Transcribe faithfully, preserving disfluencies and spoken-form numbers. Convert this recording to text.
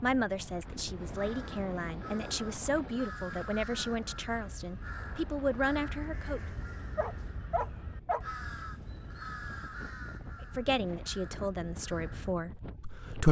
My mother says that she was Lady Caroline and that she was so beautiful that whenever she went to Charleston, people would run after her coat, forgetting that she had told them the story before.